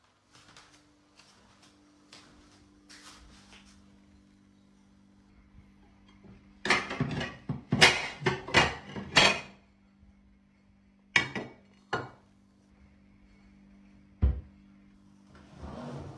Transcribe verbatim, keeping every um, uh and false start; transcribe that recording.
(no speech)